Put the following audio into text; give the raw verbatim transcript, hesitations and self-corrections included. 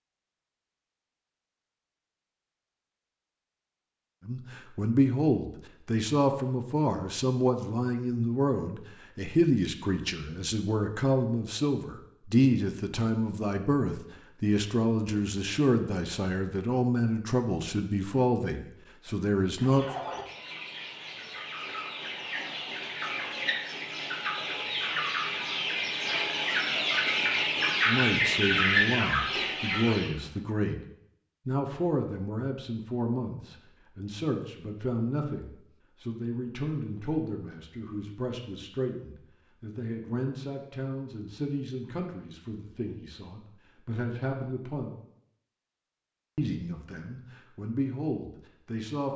when behold, they saw from afar somewhat lying in the road, a hideous creature, as it were a column of silver. Indeed, at the time of thy birth, the astrologers assured thy sire that all manner trouble should befall thee. So there is not might save in Allah, the glorious, the great. Now four of them were absent four months, and searched, but found nothing. So they returned and told their master, whose breast was straitened, that they had ransacked towns and cities and countries for the thing he sought, but had happened upon eating of them, when behold, they saw